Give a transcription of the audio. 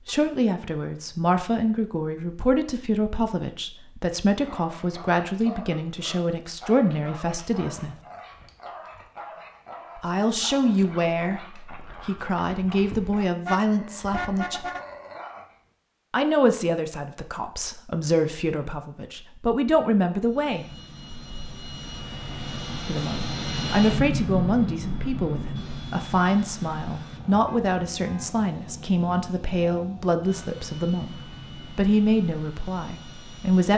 Shortly afterwards, Marfa and Grigori reported to Fyodor Pavlovich that Smerdjakov was gradually beginning to show an extraordinary fastidiousness. "I'll show you where," he cried, and gave the boy a violent slap on the chin. "I know it's the other side of the copse," observed Fyodor Pavlovich, "but we don't remember the way." "I'm afraid to go among decent people with him." A fine smile, not without a certain slyness, came onto the pale, bloodless lips of the monk, but he made no reply, and was